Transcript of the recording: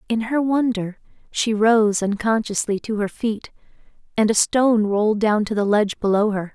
In her wonder, she rose unconsciously to her feet, and a stone rolled down to the ledge below her.